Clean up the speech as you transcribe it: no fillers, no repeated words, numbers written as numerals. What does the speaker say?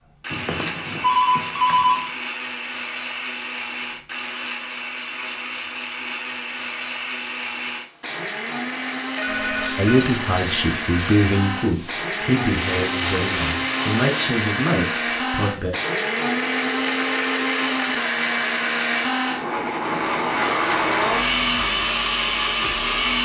A little hardship will do him good. He'd behave very well. He might change his mind, thought Beth.